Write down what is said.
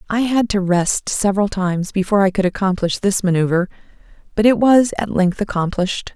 I had to rest several times before I could accomplish this maneuver, but it was at length accomplished.